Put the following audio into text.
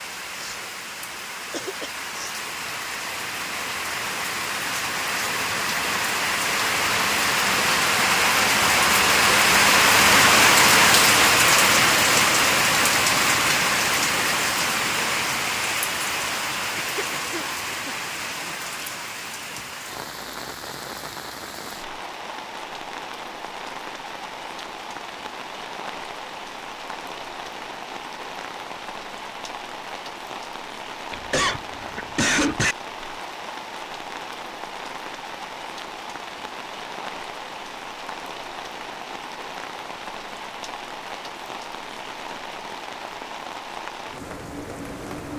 (no speech)